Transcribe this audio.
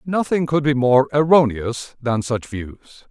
Nothing could be more erroneous than such views.